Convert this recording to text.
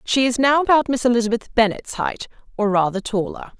She is now about Miss Elizabeth Bennet's height, or rather taller.